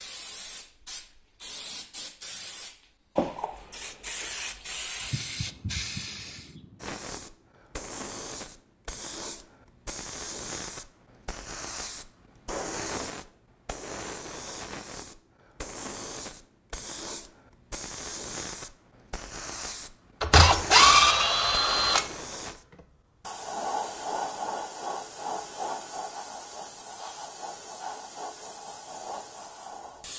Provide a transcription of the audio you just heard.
(no speech)